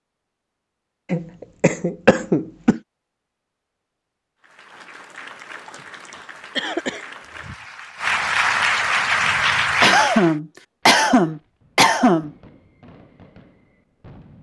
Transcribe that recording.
(no speech)